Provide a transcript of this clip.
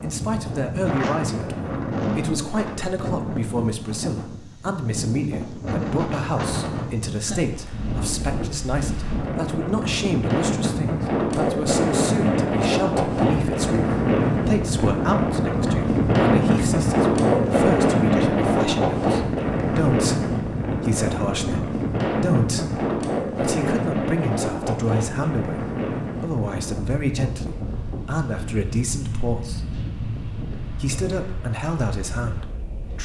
In spite of their early rising, it was quite 10 o'clock before Miss Priscilla and Miss Amelia had brought the house into the state of speckless nicety that would not shame the lustrous things that were so soon to be sheltered beneath its roof. Plates were out next year, and the Heath sisters were the first to read it in the fashion notes. "Don't," he said harshly. "Don't." But he could not bring himself to draw his hand away, otherwise than very gently, and after a decent pause. He stood up and held out his hand.